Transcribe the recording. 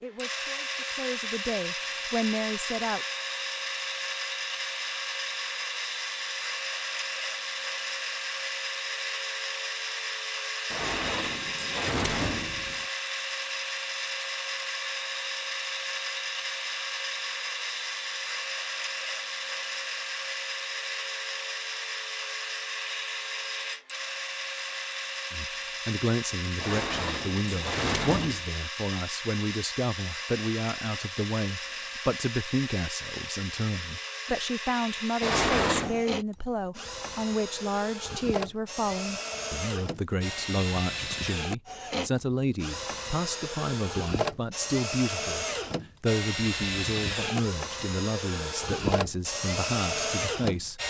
It was towards the close of the day when Mary set out. And glancing in the direction of the window, what is there for us when we discover that we are out of the way, but to bethink ourselves and turn? But she found her mother's face buried in the pillow, on which large tears were falling. There, of the great low-arched chimney, sat a lady, past the prime of life, but still beautiful, though the beauty was all but merged in the loveliness that rises from the heart to the face.